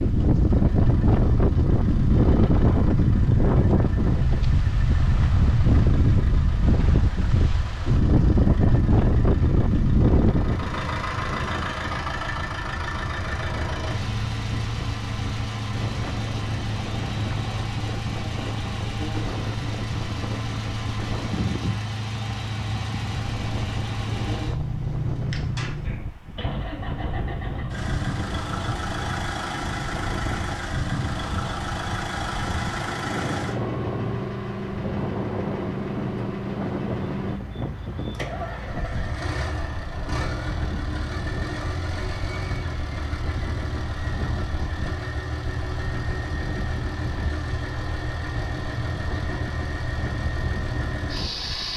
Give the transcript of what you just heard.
(no speech)